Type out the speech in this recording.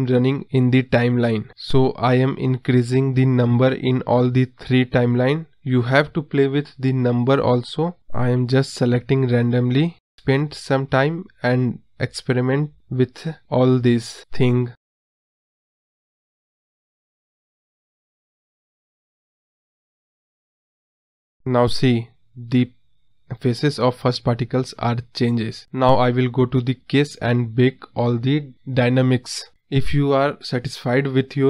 running in the timeline. So I am increasing the number in all the 3 timeline. You have to play with the number also. I am just selecting randomly. Spend some time and experiment with all these things. Now see, the faces of first particles are changes. Now I will go to the case and bake all the dynamics. If you are satisfied with your